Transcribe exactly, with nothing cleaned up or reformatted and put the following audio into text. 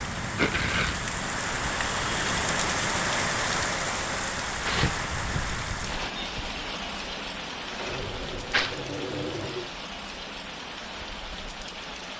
(no speech)